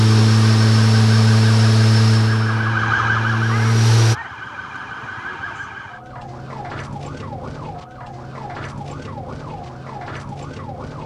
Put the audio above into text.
(no speech)